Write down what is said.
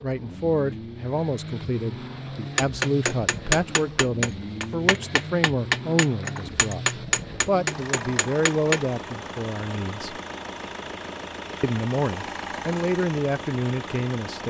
Wright and Ford have almost completed the Absolute Hut patchwork building for which the framework only was brought, but it will be very well adapted for our needs. In the morning, and later in the afternoon it came in a